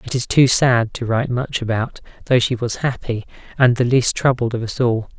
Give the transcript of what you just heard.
It is too sad to write much about, though she was happy, and the least troubled of us all.